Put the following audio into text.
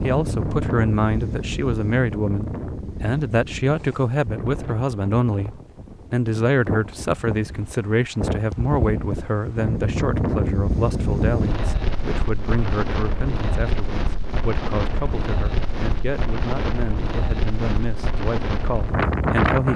He also put her in mind that she was a married woman, and that she ought to cohabit with her husband only, and desired her to suffer these considerations to have more weight with her than the short pleasure of lustful dalliance, which would bring her to repentance afterwards, would cause trouble to her, and yet would not amend what had been done amiss, as widely called. And how he